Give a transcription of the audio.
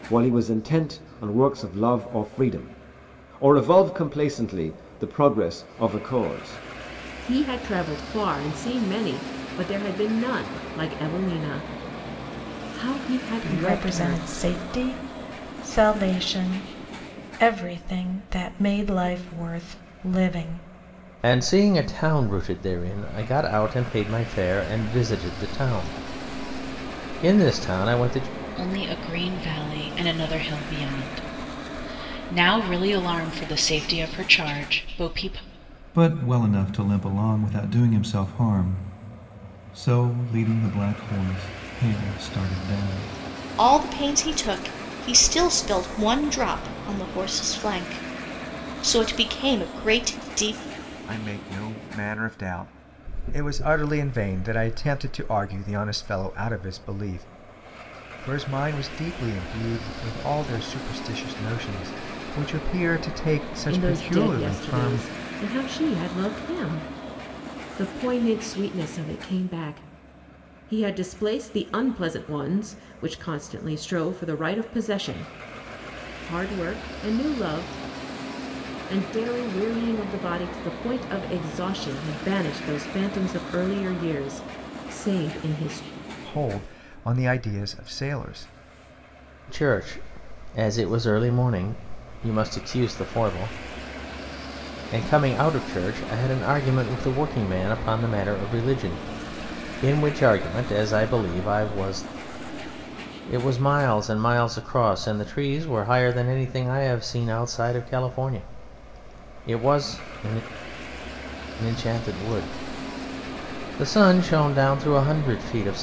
while he was intent on works of love or freedom, or revolve complacently the progress of a cause. He had traveled far and seen many, but there had been none like Evelina. How he had represented safety, salvation, everything that made life worth living. And seeing a town rooted therein, I got out and paid my fare and visited the town. In this town I went to only a green valley and another hill beyond. Now really alarmed for the safety of her charge, Bo Peep, but well enough to limp along without doing himself harm. So, leading the black horse, Hale started down. All the pains he took, he still spilled one drop on the horse's flank. So it became a great deep. I make no manner of doubt. It was utterly in vain that I attempted to argue the honest fellow out of his belief, for his mind was deeply imbued with all their superstitious notions, which appear to take such peculiarly firm. And how she had loved him. The poignant sweetness of it came back. He had displaced the unpleasant ones, which constantly strove for the right of possession. Hard work and new love, and daily wearying of the body to the point of exhaustion had banished those phantoms of earlier years, save in his hold on the ideas of sailors. Church, as it was early morning, you must excuse the foible, and coming out of church I had an argument with the working man upon the matter of religion, in which argument, as I believe it was miles and miles across, and the trees were higher than anything I have seen outside of California. It was an enchanted wood. The sun shone down through 100 feet of